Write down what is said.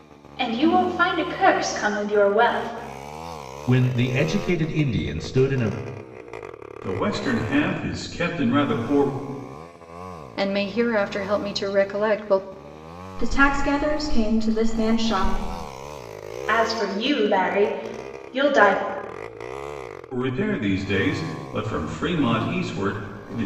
And you won't find a curse come with your wealth. When the educated Indian stood in a... The western half is kept in rather poor... And may hereafter help me to recollect both... The tax gatherers came to this man's shop. As for you, Larry, you'll die... Repair these days, but from Fremont eastward,